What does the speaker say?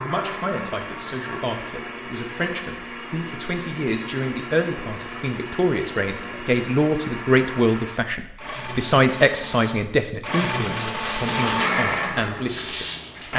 A much higher type of social architect was a Frenchman who, for 20 years during the early part of Queen Victoria's reign, gave law to the great world of fashion, besides exercising a definite influence on English art and literature.